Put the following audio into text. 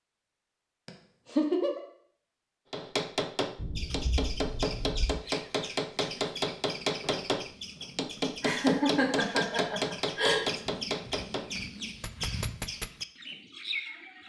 (no speech)